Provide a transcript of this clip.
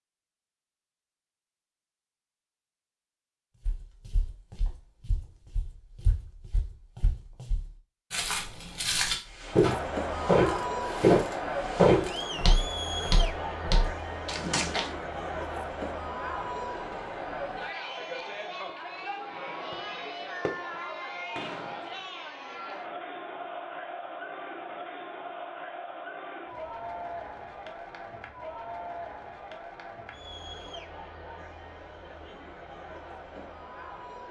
(no speech)